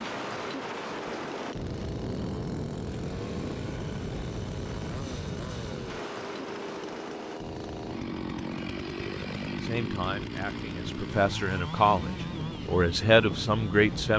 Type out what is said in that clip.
Same time acting as professor in a college, or as head of some great seminary.